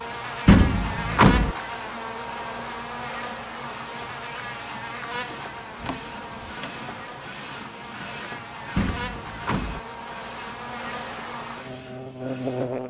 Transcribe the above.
(no speech)